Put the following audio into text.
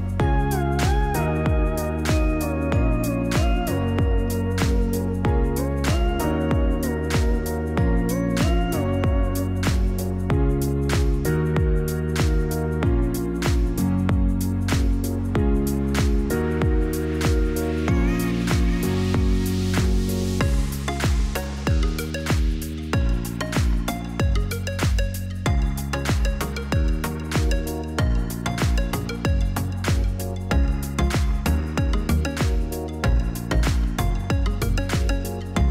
(no speech)